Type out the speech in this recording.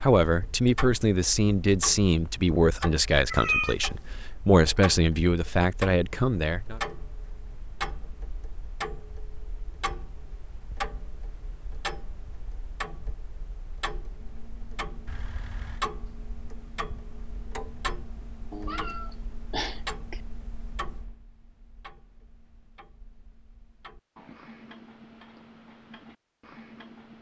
However, to me personally, the scene did seem to be worth undisguised contemplation, more especially in view of the fact that I had come there.